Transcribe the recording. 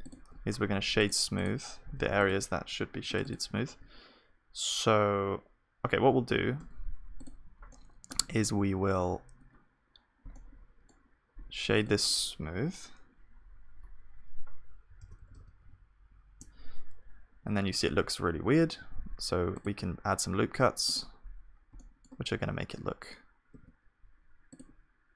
is we're going to shade smooth the areas that should be shaded smooth. So, okay, what we'll do is we will shade this smooth. And then you see it looks really weird. So we can add some loop cuts, which are going to make it look